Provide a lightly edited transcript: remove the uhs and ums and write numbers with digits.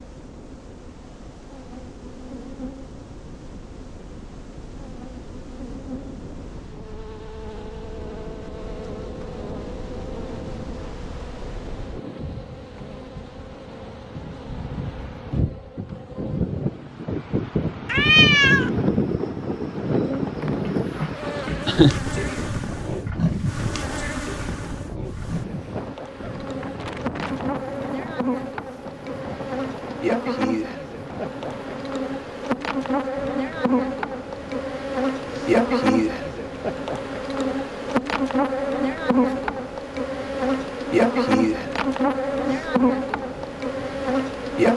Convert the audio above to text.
Yeah,